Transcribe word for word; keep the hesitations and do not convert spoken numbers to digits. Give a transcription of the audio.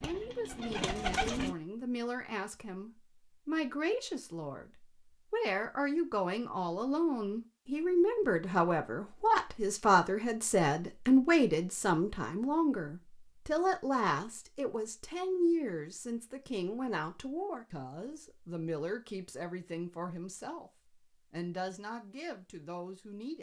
When he was leaving next morning, the miller asked him, "My gracious lord, where are you going all alone?" He remembered, however, what his father had said, and waited some time longer, till at last it was ten years since the king went out to war. "Because the miller keeps everything for himself, and does not give to those who need it."